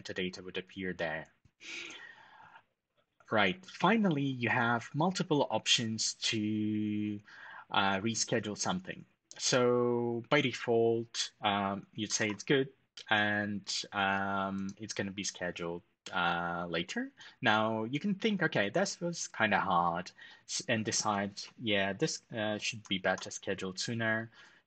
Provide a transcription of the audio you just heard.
metadata would appear there. Right. Finally, you have multiple options to reschedule something. So by default, you'd say it's good and it's going to be scheduled later. Now you can think, okay, this was kind of hard, and decide, yeah, this should be better scheduled sooner.